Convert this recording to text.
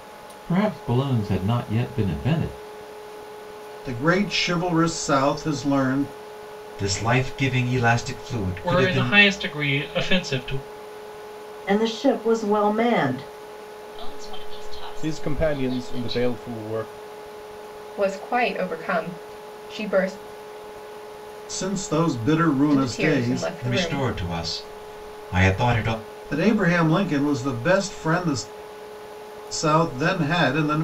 Perhaps balloons had not yet been invented. The great chivalrous South has learned this life-giving elastic fluid were in the highest degree offensive to. And the ship was well manned. His companions in the baleful work was quite overcome. She burst. Since those bitter, ruinous days restored to us, I had thought it up that Abraham Lincoln was the best friend the South then had in the